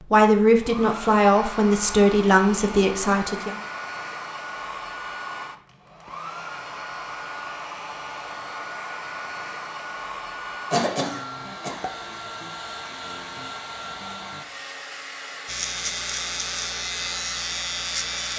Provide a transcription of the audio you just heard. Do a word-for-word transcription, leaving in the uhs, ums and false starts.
why the roof did not fly off when the sturdy lungs of the excited young